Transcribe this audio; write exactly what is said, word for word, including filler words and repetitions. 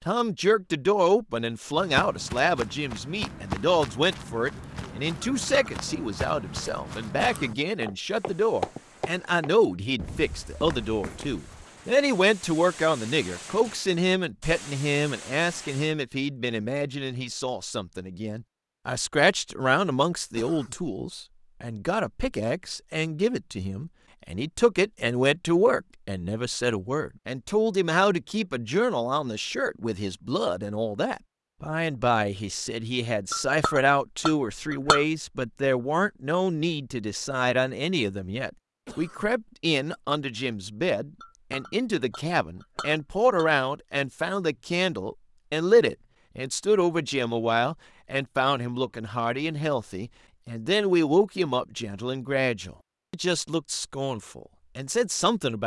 Tom jerked the door open and flung out a slab of Jim's meat, and the dogs went for it, and in two seconds he was out himself and back again and shut the door, and I knowed he'd fixed the other door too. Then he went to work on the nigger, coaxing him and petting him and asking him if he'd been imagining he saw something again. I scratched around amongst the old tools and got a pickaxe and give it to him, and he took it and went to work and never said a word, and told him how to keep a journal on the shirt with his blood and all that. By and by he said he had ciphered out two or three ways, but there weren't no need to decide on any of them yet. We crept in under Jim's bed and into the cabin and pawed around and found the candle and lit it and stood over Jim a while and found him looking hearty and healthy, and then we woke him up gentle and gradual. He just looked scornful and said something about